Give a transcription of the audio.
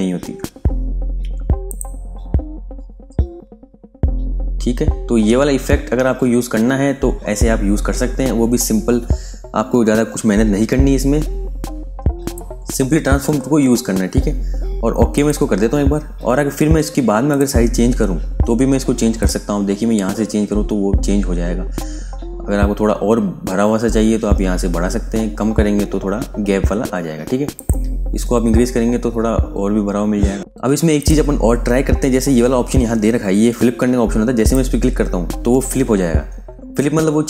नहीं होती। ठीक है, तो ये वाला इफेक्ट अगर आपको यूज़ करना है तो ऐसे आप यूज़ कर सकते हैं, वो भी सिंपल, आपको ज़्यादा कुछ मेहनत नहीं करनी इसमें, सिंपली ट्रांसफॉर्म को यूज़ करना है। ठीक है, और ओके मैं इसको कर देता हूँ एक बार, और अगर फिर मैं इसके बाद में अगर साइज़ चेंज करूँ तो भी मैं इसको चेंज कर सकता हूँ। देखिए मैं यहाँ से चेंज करूँ तो वो चेंज हो जाएगा। अगर आपको थोड़ा और भरा हुआ सा चाहिए तो आप यहाँ से बढ़ा सकते हैं, कम करेंगे तो थोड़ा गैप वाला आ जाएगा। ठीक है, इसको आप इंक्रीज़ करेंगे तो थोड़ा और भी भरा हुआ मिल जाएगा। अब इसमें एक चीज़ अपन और ट्राई करते हैं, जैसे ये वाला ऑप्शन यहाँ दे रखा है, ये फ्लिप करने का ऑप्शन होता है। जैसे मैं इस पर क्लिक करता हूँ तो वो फ्लिप हो जाएगा। फ्लिप मतलब वो